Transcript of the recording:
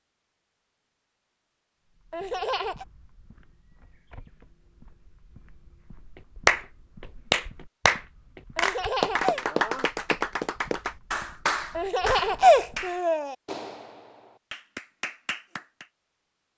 (no speech)